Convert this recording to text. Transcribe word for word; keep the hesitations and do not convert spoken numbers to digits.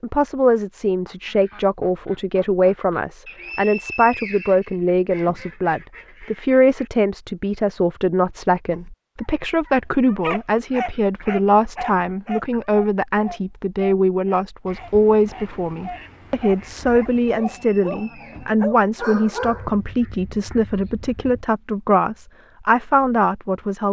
Impossible as it seemed to shake Jock off or to get away from us, and in spite of the broken leg and loss of blood, the furious attempts to beat us off did not slacken. The picture of that kudubo, as he appeared for the last time, looking over the ant-heap the day we were lost, was always before me. Ahead soberly and steadily, and once when he stopped completely to sniff at a particular tuft of grass, I found out what was helping.